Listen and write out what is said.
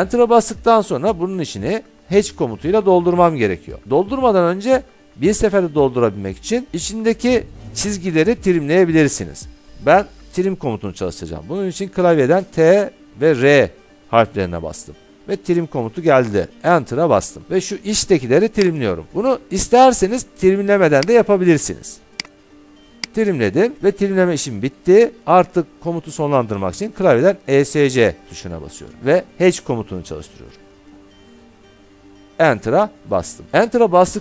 Enter'a bastıktan sonra bunun içini hatch komutuyla doldurmam gerekiyor. Doldurmadan önce bir seferde doldurabilmek için içindeki çizgileri trimleyebilirsiniz. Ben trim komutunu çalıştıracağım. Bunun için klavyeden T ve R harflerine bastım. Ve trim komutu geldi. Enter'a bastım. Ve şu içtekileri trimliyorum. Bunu isterseniz trimlemeden de yapabilirsiniz. Trimledim ve trimleme işim bitti. Artık komutu sonlandırmak için klavyeden ESC tuşuna basıyorum. Ve hatch komutunu çalıştırıyorum. Enter'a bastım. Enter'a bastık.